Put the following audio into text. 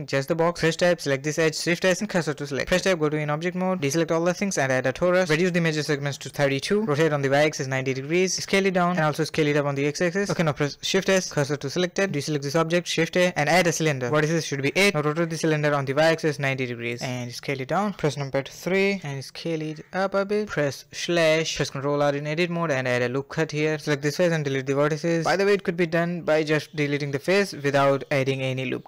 Just the box. First type, select this edge, shift S and cursor to select. First type, go to in object mode, deselect all the things and add a torus. Reduce the major segments to 32. Rotate on the y-axis 90 degrees. Scale it down and also scale it up on the x-axis. Okay, now press shift S, cursor to selected. Deselect this object, shift A and add a cylinder. What is this? Should be 8. Now rotate the cylinder on the y-axis 90 degrees and scale it down. Press numpad 3 and scale it up a bit. Press slash, press Ctrl R in edit mode and add a loop cut here. Select this face and delete the vertices. By the way, it could be done by just deleting the face without adding any loop